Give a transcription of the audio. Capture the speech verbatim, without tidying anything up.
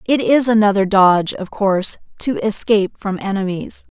It is another dodge, of course, to escape from enemies.